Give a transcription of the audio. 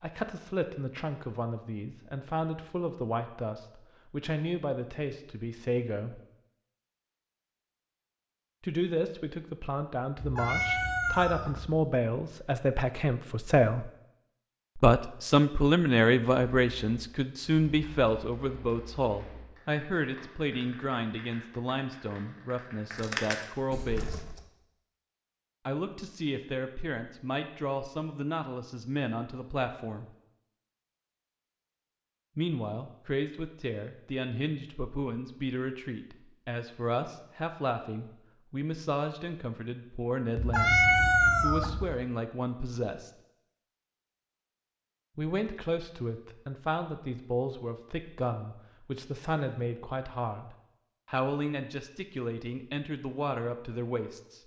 I cut a slit in the trunk of one of these, and found it full of the white dust, which I knew by the taste to be sago. To do this we took the plant down to the marsh, tied up in small bales, as they pack hemp for sale. But some preliminary vibrations could soon be felt over the boat's hull. I heard its plating grind against the limestone roughness of that coral base. I looked to see if their appearance might draw some of the Nautilus's men onto the platform. Meanwhile, crazed with terror, the unhinged Papuans beat a retreat. As for us, half laughing, we massaged and comforted poor Ned Land, who was swearing like one possessed. We went close to it, and found that these balls were of thick gum, which the sun had made quite hard. Howling and gesticulating entered the water up to their waists.